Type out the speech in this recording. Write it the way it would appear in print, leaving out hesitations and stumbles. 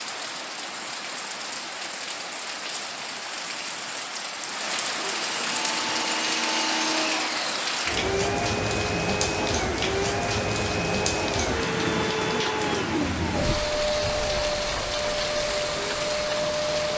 (no speech)